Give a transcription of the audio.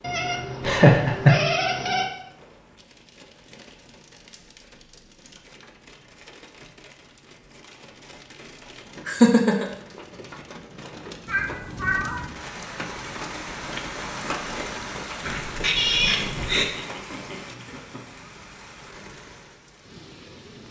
(no speech)